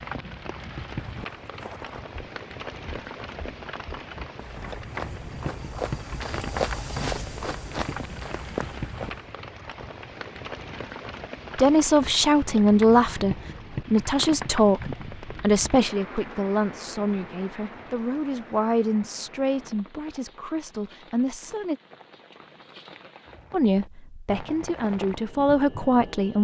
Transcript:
Denisov's shouting and laughter, Natasha's talk, and especially a quick glance Sonia gave her. The road is wide and straight and bright as crystal, and the sun is... Sonia beckoned to Andrew to follow her quietly and